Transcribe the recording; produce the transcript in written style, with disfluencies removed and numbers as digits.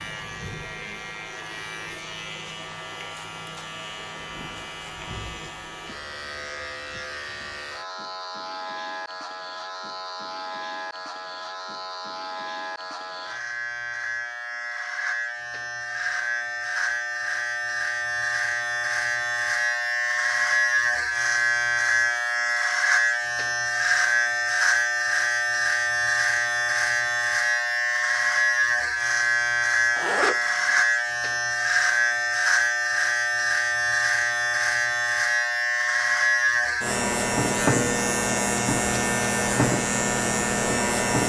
(no speech)